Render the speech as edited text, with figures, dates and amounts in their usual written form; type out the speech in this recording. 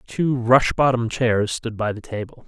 2 rush-bottom chairs stood by the table.